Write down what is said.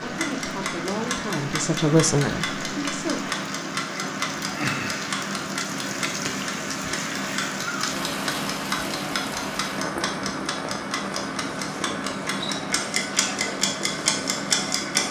It took a long time for such a listener.